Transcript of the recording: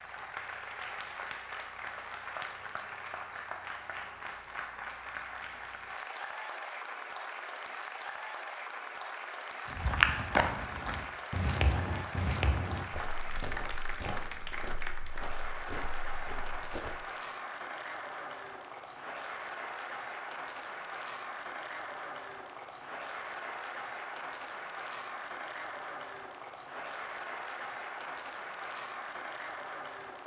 (no speech)